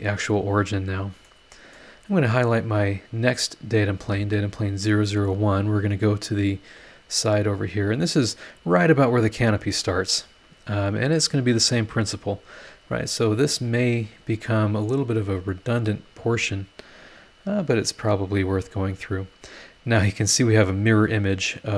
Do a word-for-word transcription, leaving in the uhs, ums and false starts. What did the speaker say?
actual origin now. I'm going to highlight my next datum plane, datum plane zero zero one. We're going to go to the side over here, and this is right about where the canopy starts. Um, and it's going to be the same principle, right? So this may become a little bit of a redundant portion, uh, but it's probably worth going through. Now you can see we have a mirror image